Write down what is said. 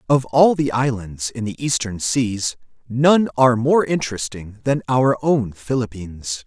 Of all the islands in the eastern seas, none are more interesting than our own Philippines.